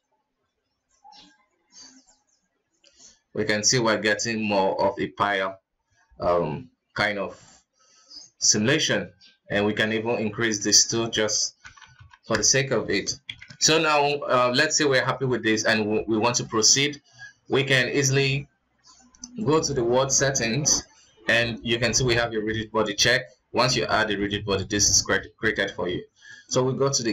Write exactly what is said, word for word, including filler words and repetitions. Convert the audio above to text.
we can see we're getting more of a pile um, kind of simulation, and we can even increase this too just for the sake of it. So now uh, let's say we're happy with this and we want to proceed. We can easily go to the word settings, and you can see we have your rigid body check. Once you add the rigid body, this is created for you. So we go to the